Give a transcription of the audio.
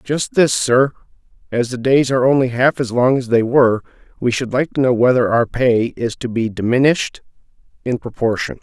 "Just this, sir. As the days are only half as long as they were, we should like to know whether our pay is to be diminished in proportion."